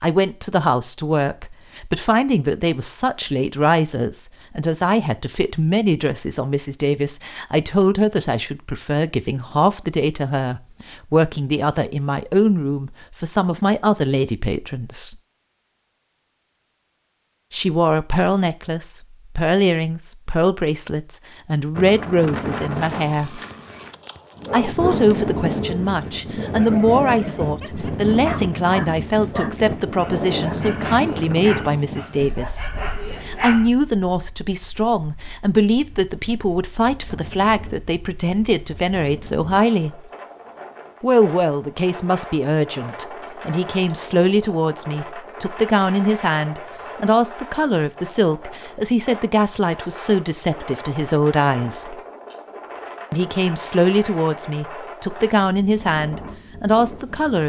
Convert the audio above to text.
I went to the house to work, but finding that they were such late risers, and as I had to fit many dresses on Mrs. Davis, I told her that I should prefer giving half the day to her, working the other in my own room for some of my other lady patrons. She wore a pearl necklace, pearl earrings, pearl bracelets, and red roses in her hair. I thought over the question much, and the more I thought, the less inclined I felt to accept the proposition so kindly made by Mrs. Davis. I knew the North to be strong, and believed that the people would fight for the flag that they pretended to venerate so highly. Well, well, the case must be urgent, and he came slowly towards me, took the gown in his hand, and asked the colour of the silk, as he said the gaslight was so deceptive to his old eyes. He came slowly towards me, took the gown in his hand, and asked the colour